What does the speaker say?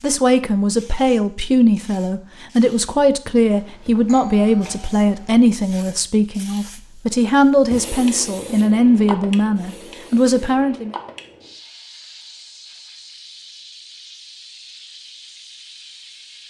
This Wakem was a pale, puny fellow, and it was quite clear he would not be able to play at anything worth speaking of, but he handled his pencil in an enviable manner, and was apparently...